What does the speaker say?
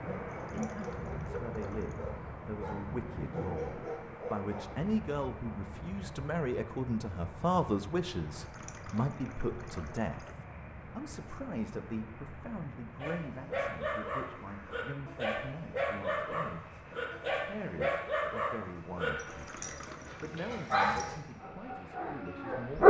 That's where they lived. There was a wicked law by which any girl who refused to marry according to her father's wishes might be put to death. I'm surprised at the profoundly grave accent with which my young friend pronounced the last words. Fairies are very wise people, but knowing them would simply quite as foolish as mortals.